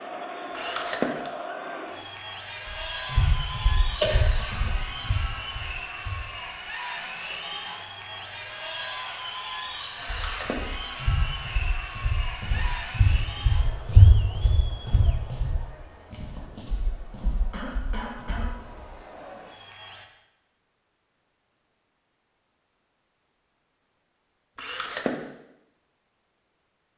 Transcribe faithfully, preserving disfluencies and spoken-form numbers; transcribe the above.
(no speech)